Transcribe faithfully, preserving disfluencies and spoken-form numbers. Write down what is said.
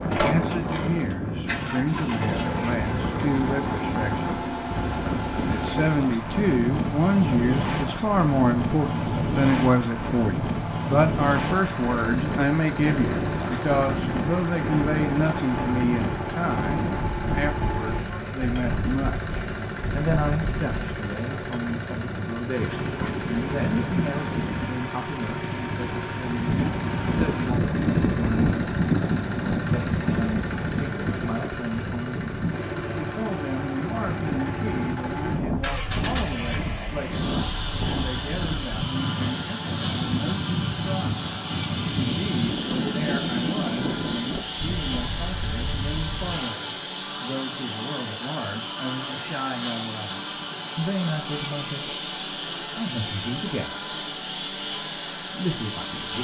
Absent years brings to the last two retrospections. At seventy-two, one's youth is far more important than it was at forty. But our first words I may give you, because though they conveyed nothing to me at the time, afterward they meant much. And then I have Dutch today on the subject of rodation. And then anything else that you can copy notes because of certain documents that my friend from he told them Mark and the key that we get lost all the way later, and they gathered about me and no surprise. Indeed, over there I was, even more confident than the father. Those who the world at large, I was a shy young lad. Very nice about it. I have something to get. Little lucky.